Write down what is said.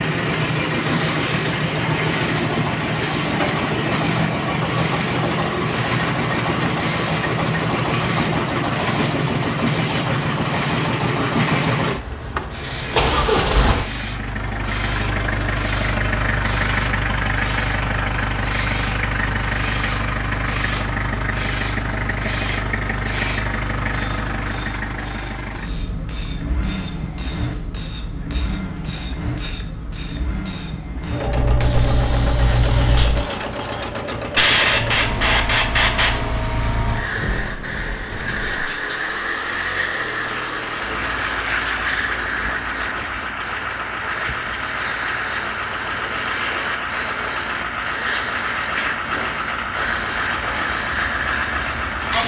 (no speech)